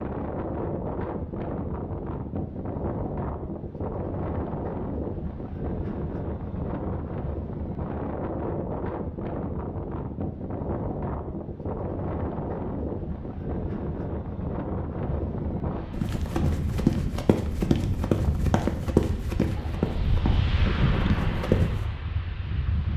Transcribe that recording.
(no speech)